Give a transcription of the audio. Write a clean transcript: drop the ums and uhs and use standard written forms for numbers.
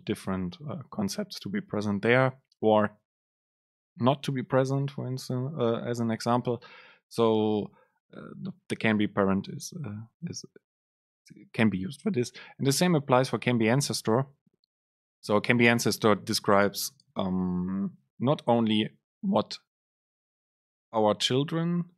different concepts to be present there or not to be present, for instance, as an example. So the can be parent can be used for this, and the same applies for can be ancestor. So can be ancestor describes not only what our children